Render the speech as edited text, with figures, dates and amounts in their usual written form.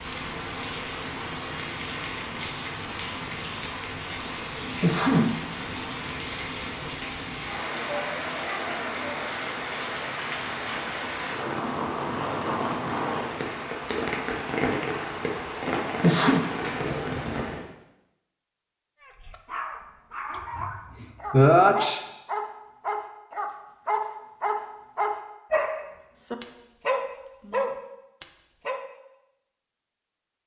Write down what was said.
(no speech)